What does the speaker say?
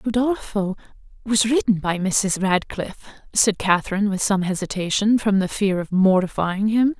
"Udolpho was written by Mrs. Radcliffe," said Catherine with some hesitation, from the fear of mortifying him.